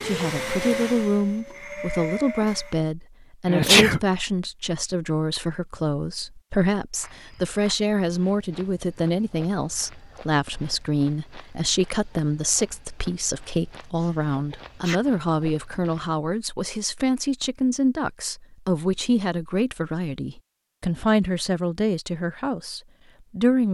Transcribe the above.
She had a pretty little room with a little brass bed and an old-fashioned chest of drawers for her clothes. Perhaps the fresh air has more to do with it than anything else, laughed Miss Green, as she cut them the 6th piece of cake all around. Another hobby of Colonel Howard's was his fancy chickens and ducks, of which he had a great variety. Confined her several days to her house, during